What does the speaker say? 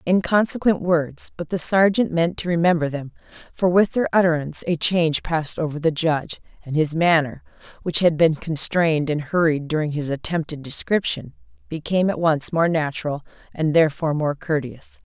inconsequent words, but the sergeant meant to remember them, for with their utterance a change passed over the judge, and his manner, which had been constrained and hurried during his attempted description, became at once more natural and therefore more courteous.